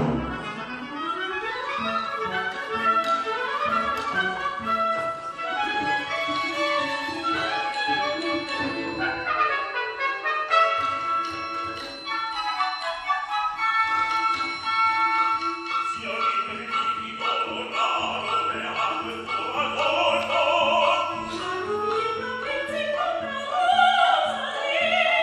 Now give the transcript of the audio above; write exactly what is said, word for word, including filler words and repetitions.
(no speech)